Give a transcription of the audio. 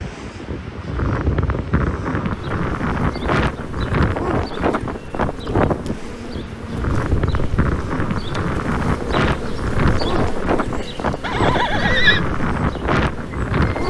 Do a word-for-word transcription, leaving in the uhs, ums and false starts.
(no speech)